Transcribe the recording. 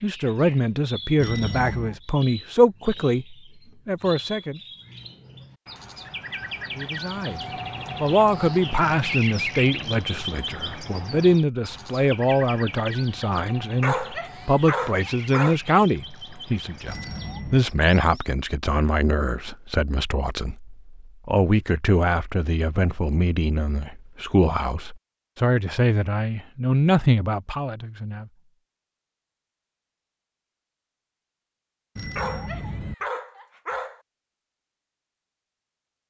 Mr. Redmond disappeared from the back of his pony so quickly that for a second he was eyed. A law could be passed in the state legislature forbidding the display of all advertising signs in public places in this county, he suggested. "This man Hopkins gets on my nerves," said Mr. Watson, a week or two after the eventful meeting in the schoolhouse. "Sorry to say that I know nothing about politics and have